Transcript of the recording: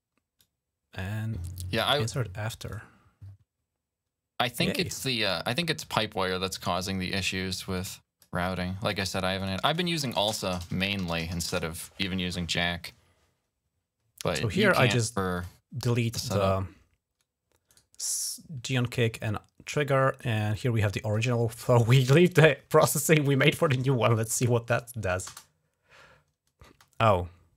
And yeah, insert after. I think it's the I think it's Pipewire that's causing the issues with routing. Like I said, I've been using ALSA mainly instead of even using Jack. But so here I just delete the Geon Kick and trigger, and here we have the original. So we delete the processing we made for the new one. Let's see what that does. Oh,